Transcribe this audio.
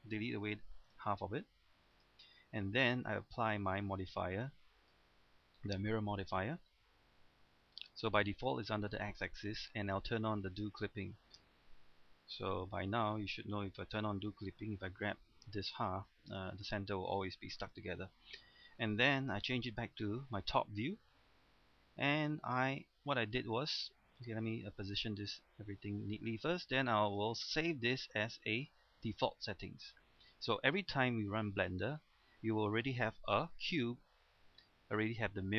delete away half of it, and then I apply my modifier, the mirror modifier. So by default it's under the x-axis, and I'll turn on the do clipping. So by now you should know, if I turn on do clipping, if I grab this half, the center will always be stuck together. And then I change it back to my top view, and what I did was, okay, let me position this everything neatly first, then I will save this as a default settings. So every time we run Blender, you will already have a cube, already have the mirror